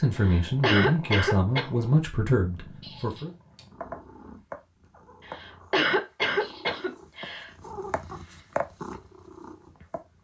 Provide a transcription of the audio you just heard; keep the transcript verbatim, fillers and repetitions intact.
information, Gordon Kiyosama was much perturbed. For further